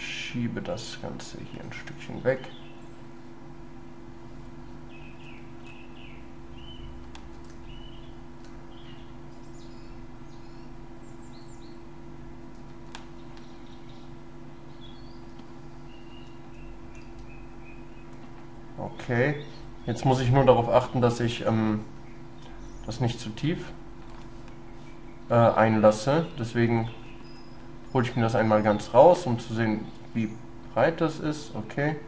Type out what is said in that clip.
schiebe das Ganze hier ein Stückchen weg. Okay, jetzt muss ich nur darauf achten, dass ich das nicht zu tief einlasse. Deswegen hole ich mir das einmal ganz raus, um zu sehen, wie breit das ist. Okay.